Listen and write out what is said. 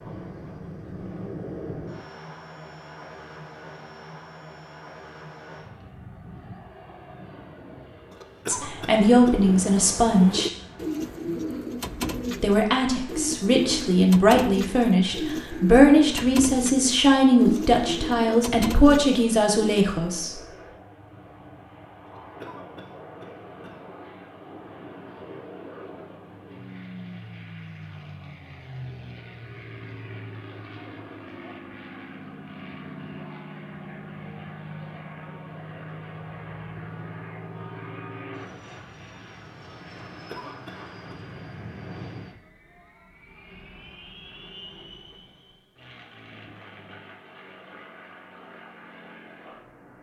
And the openings in a sponge. There were attics, richly and brightly furnished, burnished recesses shining with Dutch tiles and Portuguese azulejos.